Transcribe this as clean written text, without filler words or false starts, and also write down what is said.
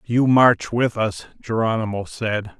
"You march with us," Geronimo said.